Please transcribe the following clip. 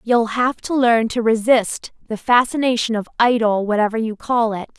You'll have to learn to resist the fascination of idol, whatever you call it.